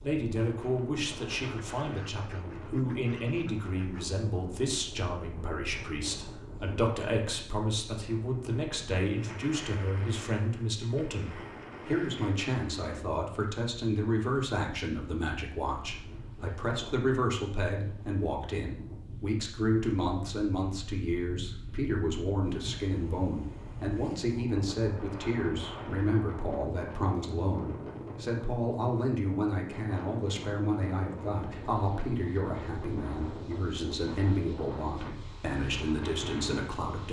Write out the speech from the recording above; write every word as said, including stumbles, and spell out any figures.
Lady Delacour wished that she could find a chaplain who in any degree resembled this charming parish priest, and Doctor X promised that he would the next day introduce to her his friend Mister Morton. Here was my chance, I thought, for testing the reverse action of the magic watch. I pressed the reversal peg and walked in. Weeks grew to months and months to years. Peter was worn to skin and bone, and once he even said with tears, "Remember, Paul, that promised loan." Said Paul, "I'll lend you when I can all the spare money I've got." Ah, Peter, you're a happy man. Yours is an enviable lot. Vanished in the distance in a cloud of